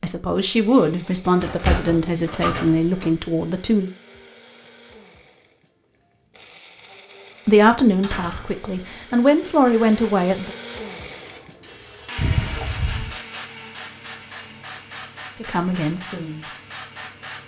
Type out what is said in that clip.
"I suppose she would," responded the President hesitatingly, looking toward the two. The afternoon passed quickly, and when Florrie went away to come again soon.